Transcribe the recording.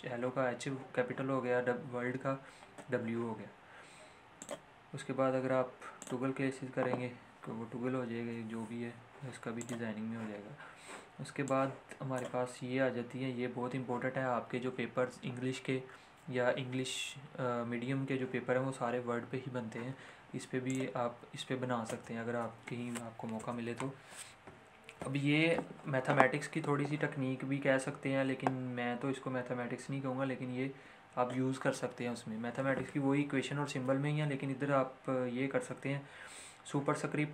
Yellow का H capital हो गया, वर्ल्ड का W हो गया। उसके बाद अगर आप टुगल केसेस करेंगे तो वो टुगल हो जाएगा, जो भी है इसका भी डिज़ाइनिंग में हो जाएगा। उसके बाद हमारे पास ये आ जाती है, ये बहुत इंपॉर्टेंट है। आपके जो पेपर्स इंग्लिश के या इंग्लिश मीडियम के जो पेपर हैं वो सारे वर्ड पे ही बनते हैं। इस पे भी आप इस पे बना सकते हैं अगर आप कहीं आपको मौका मिले तो। अब ये मैथमेटिक्स की थोड़ी सी टेक्निक भी कह सकते हैं, लेकिन मैं तो इसको मैथमेटिक्स नहीं कहूँगा, लेकिन ये आप यूज़ कर सकते हैं उसमें। मैथमेटिक्स की वही इक्वेशन और सिंबल में ही है, लेकिन इधर आप ये कर सकते हैं सुपरस्क्रिप्ट